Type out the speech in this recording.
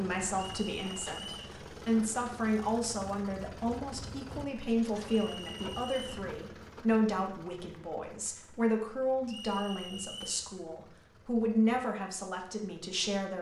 myself to be innocent, and suffering also under the almost equally painful feeling that the other three, no doubt wicked boys, were the curled darlings of the school, who would never have selected me to share their